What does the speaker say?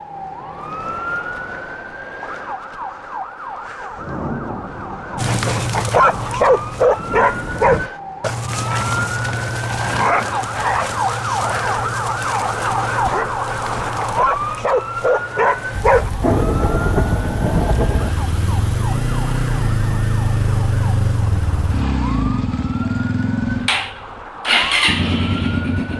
(no speech)